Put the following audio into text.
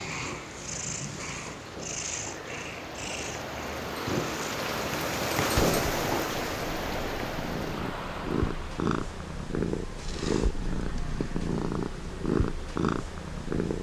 (no speech)